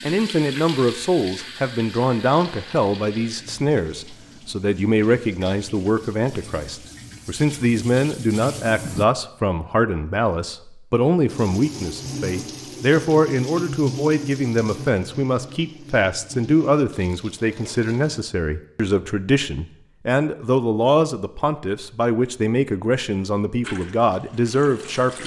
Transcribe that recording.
An infinite number of souls have been drawn down to hell by these snares, so that you may recognize the work of Antichrist. For since these men do not act thus from hardened malice, but only from weakness of faith, therefore, in order to avoid giving them offense, we must keep fasts and do other things which they consider necessary, of tradition. And though the laws of the pontiffs, by which they make aggressions on the people of God, deserve sharp